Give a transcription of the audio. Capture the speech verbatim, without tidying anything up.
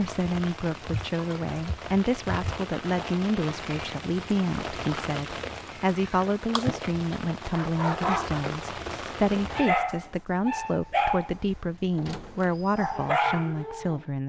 said any brook would show the way, and this rascal that led me into a scrape shall lead me out, he said, as he followed the little stream that went tumbling over the stones, that increased as the ground sloped toward the deep ravine, where a waterfall shone like silver in the